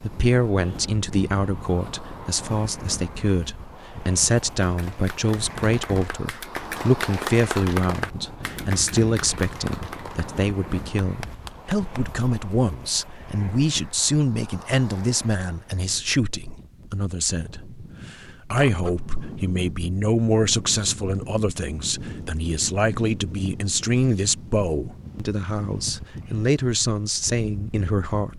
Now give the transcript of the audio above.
The pair went into the outer court as fast as they could, and sat down by Jove's great altar, looking fearfully round, and still expecting that they would be killed. Help would come at once, and we should soon make an end of this man and his shooting, another said. I hope he may be no more successful in other things than he is likely to be in stringing this bow. Into the house, and laid her sons, saying in her heart,